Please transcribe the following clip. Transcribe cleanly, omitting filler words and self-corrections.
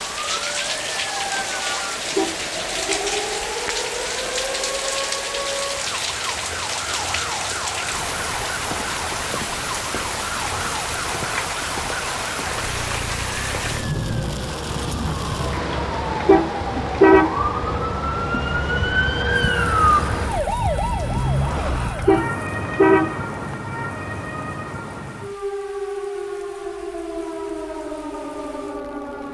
(no speech)